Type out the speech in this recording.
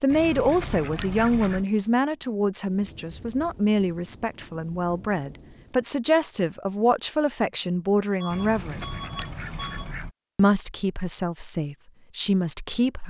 The maid also was a young woman whose manner towards her mistress was not merely respectful and well-bred, but suggestive of watchful affection bordering on reverence. Must keep herself safe. She must keep